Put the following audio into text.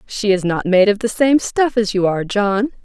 She is not made of the same stuff as you are, John.